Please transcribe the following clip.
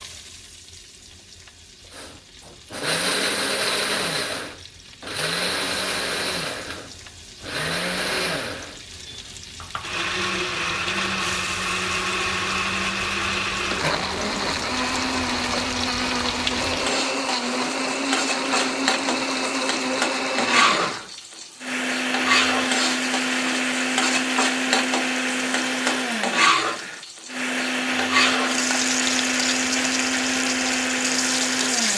(no speech)